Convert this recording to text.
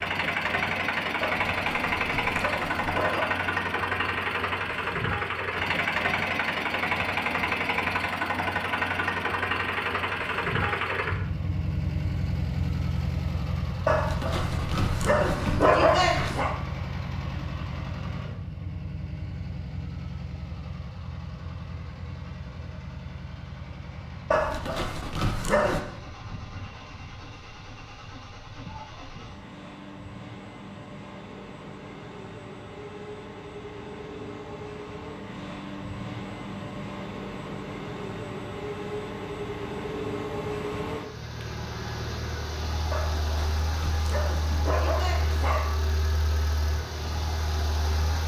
(no speech)